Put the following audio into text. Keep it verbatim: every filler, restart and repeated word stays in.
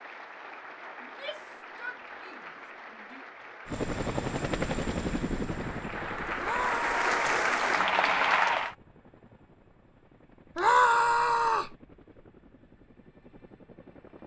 (no speech)